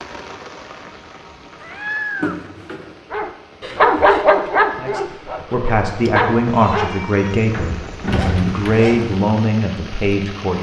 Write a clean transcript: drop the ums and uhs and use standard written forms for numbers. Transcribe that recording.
Next, we're past the echoing arch of the great gateway, and the gray gloaming of the paved courtyard.